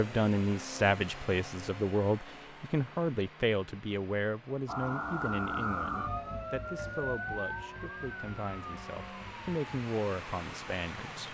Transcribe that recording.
have done in these savage places of the world, you can hardly fail to be aware of what is known even in England, that this fellow Blood strictly confines himself to making war upon the Spaniards.